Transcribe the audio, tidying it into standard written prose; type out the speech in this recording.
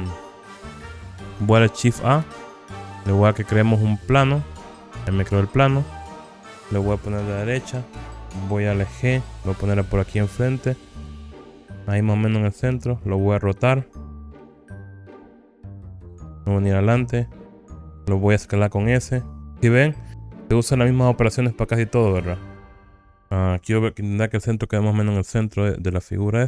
Voy a dar Shift A. Le voy a que creemos un plano. Ya me creo el plano. Le voy a poner de la derecha. Voy a la G. Lo voy a poner por aquí enfrente. Ahí más o menos en el centro. Lo voy a rotar. Voy a venir adelante. Lo voy a escalar con S. Si ven, se usan las mismas operaciones para casi todo, ¿verdad? Quiero intentar que el centro quede más o menos en el centro de la figura.